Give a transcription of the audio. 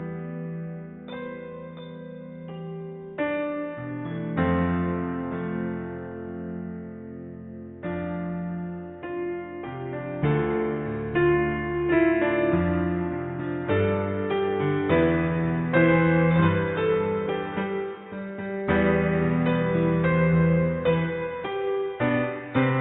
(no speech)